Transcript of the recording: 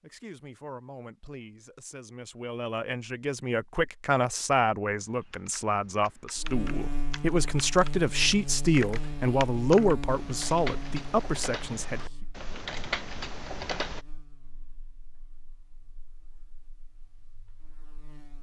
"Excuse me for a moment, please," says Miss Willella, and she gives me a quick kind of sideways look and slides off the stool. It was constructed of sheet steel, and while the lower part was solid, the upper sections had